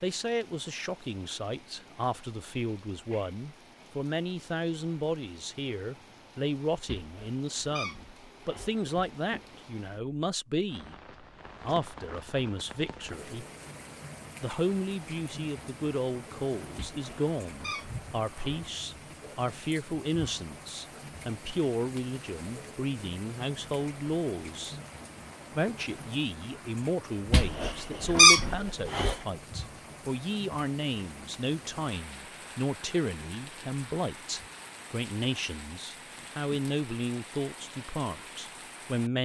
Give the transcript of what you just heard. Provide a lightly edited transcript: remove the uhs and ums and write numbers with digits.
They say it was a shocking sight after the field was won, for many thousand bodies here lay rotting in the sun. But things like that, you know, must be. After a famous victory, the homely beauty of the good old cause is gone. Our peace, our fearful innocence, and pure religion breathing household laws. Vouch it ye, immortal waves, that's all in panto fight, for ye are names no time nor tyranny can blight. Great nations, how ennobling thoughts depart, when men